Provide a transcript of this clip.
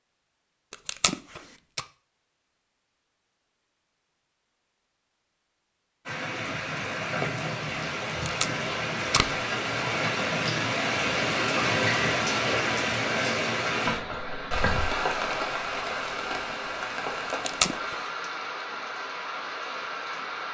(no speech)